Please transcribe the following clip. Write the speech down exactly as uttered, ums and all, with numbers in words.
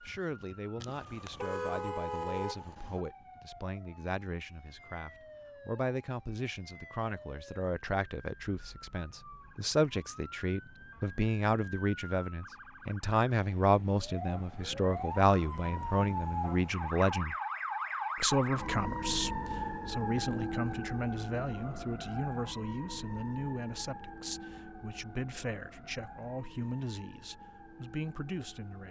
Assuredly, they will not be disturbed either by the lays of a poet displaying the exaggeration of his craft, or by the compositions of the chroniclers that are attractive at truth's expense. The subjects they treat, of being out of the reach of evidence, and time having robbed most of them of historical value by enthroning them in the region of legend. Quicksilver of commerce, so recently come to tremendous value through its universal use in the new antiseptics, which bid fair to check all human disease, was being produced in the